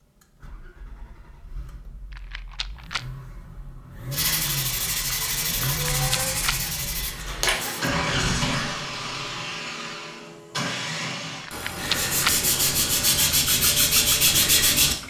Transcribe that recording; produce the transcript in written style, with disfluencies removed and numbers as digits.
(no speech)